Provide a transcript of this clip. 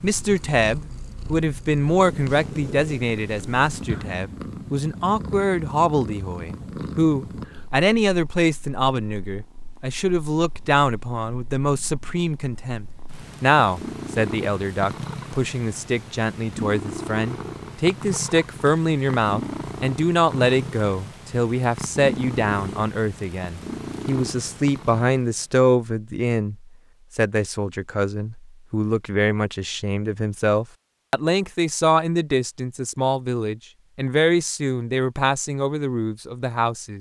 Mr. Tebb, who would have been more correctly designated as Master Tebb, was an awkward hobbledehoy, who, at any other place than Ahmednugger, I should have looked down upon with the most supreme contempt. "Now," said the elder duck, pushing the stick gently towards his friend, "take this stick firmly in your mouth, and do not let it go till we have set you down on earth again." "He was asleep behind the stove at the inn," said thy soldier cousin, who looked very much ashamed of himself. At length they saw in the distance a small village, and very soon they were passing over the roofs of the houses.